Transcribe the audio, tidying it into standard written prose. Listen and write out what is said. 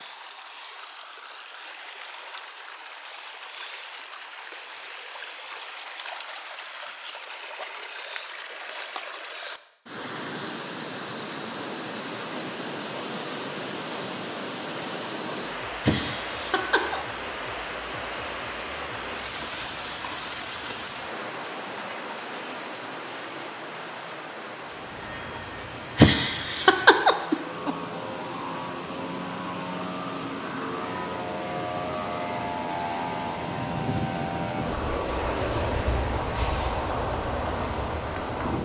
(no speech)